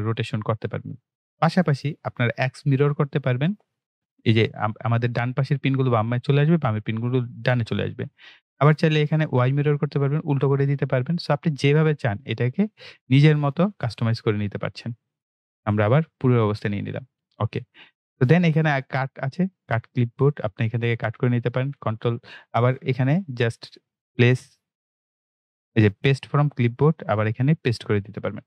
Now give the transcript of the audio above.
Rotation করতে পারবেন। পাশাপাশি আপনার এক্স মিরর করতে পারবেন। এই যে আমাদের ডান পাশের পিনগুলো বামে চলে আসবে, বামের পিনগুলো ডানে চলে আসবে। আবার চাইলে এখানে ওয়াই মিরর করতে পারবেন, উল্টো করে দিতে পারবেন। সো আপনি যেভাবে চান এটাকে নিজের মতো কাস্টমাইজ করে নিতে পারছেন। আমরা আবার পুরো অবস্থায় নিয়ে নিলাম। ওকে, তো দেন এখানে কাট আছে, কাট ক্লিপবোর্ড, আপনি এখান থেকে কাট করে নিতে পারেন। কন্ট্রোল, আবার এখানে জাস্ট প্লেস, এই যে পেস্ট ফ্রম ক্লিপবোর্ড, আবার এখানে পেস্ট করে দিতে পারবেন।